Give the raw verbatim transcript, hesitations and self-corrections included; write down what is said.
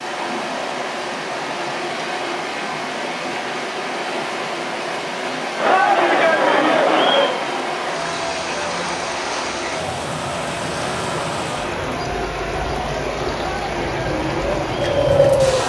(no speech)